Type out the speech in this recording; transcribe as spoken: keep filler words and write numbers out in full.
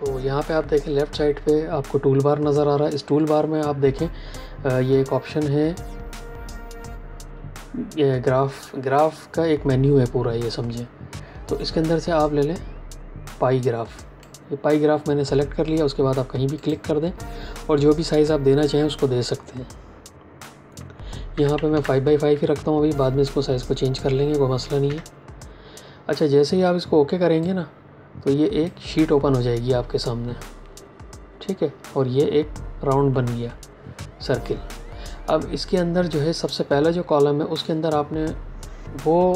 तो यहाँ पे आप देखें लेफ़्ट साइड पे आपको टूल बार नज़र आ रहा है। इस टूल बार में आप देखें ये एक ऑप्शन है, ये ग्राफ ग्राफ का एक मेन्यू है पूरा, ये समझें। तो इसके अंदर से आप ले लें पाई ग्राफ। ये पाई ग्राफ मैंने सेलेक्ट कर लिया। उसके बाद आप कहीं भी क्लिक कर दें और जो भी साइज़ आप देना चाहें उसको दे सकते हैं। यहाँ पे मैं फाइव बाई फाइव ही रखता हूँ अभी, बाद में इसको साइज़ को चेंज कर लेंगे, कोई मसला नहीं है। अच्छा, जैसे ही आप इसको ओके करेंगे ना तो ये एक शीट ओपन हो जाएगी आपके सामने, ठीक है। और ये एक राउंड बन गया सर्किल। अब इसके अंदर जो है सबसे पहला जो कॉलम है उसके अंदर आपने वो